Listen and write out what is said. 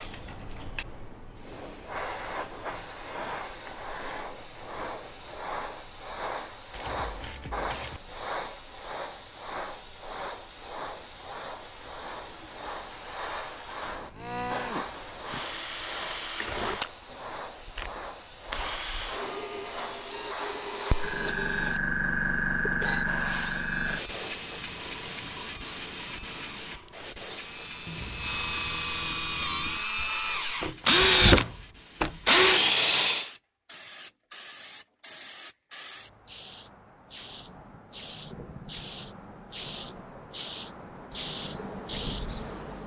(no speech)